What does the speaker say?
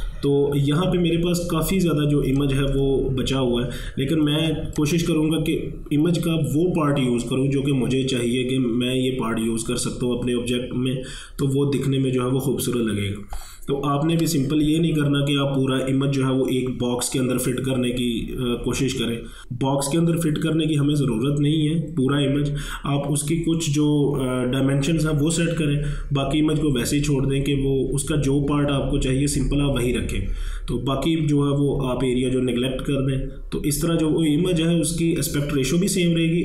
तो यहाँ पे मेरे पास काफ़ी ज़्यादा जो इमेज है वो बचा हुआ है, लेकिन मैं कोशिश करूँगा कि इमेज का वो पार्ट यूज़ करूँ जो कि मुझे चाहिए कि मैं ये पार्ट यूज़ कर सकता हूँ अपने ऑब्जेक्ट में, तो वो दिखने में जो है वो खूबसूरत लगेगा। तो आपने भी सिंपल ये नहीं करना कि आप पूरा इमेज जो है वो एक बॉक्स के अंदर फिट करने की कोशिश करें। बॉक्स के अंदर फिट करने की हमें ज़रूरत नहीं है पूरा इमेज, आप उसकी कुछ जो डायमेंशंस हैं वो सेट करें, बाकी इमेज को वैसे ही छोड़ दें कि वो उसका जो पार्ट आपको चाहिए सिंपल आप वही रखें, तो बाकी जो है वो आप एरिया जो निगलेक्ट कर दें। तो इस तरह जो वो इमेज है उसकी एस्पेक्ट रेशो भी सेम रहेगी